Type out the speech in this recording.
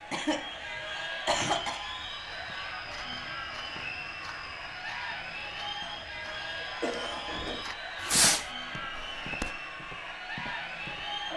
(no speech)